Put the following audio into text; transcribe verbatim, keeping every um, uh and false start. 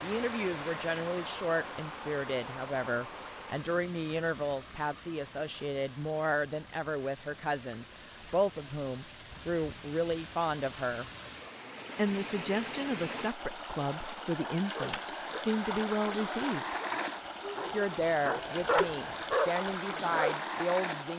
The interviews were generally short and spirited, however, and during the intervals Patsy associated more than ever with her cousins, both of whom grew really fond of her. And the suggestion of a separate club for the infants seemed to be well received. Here there, with me, standing beside the old zing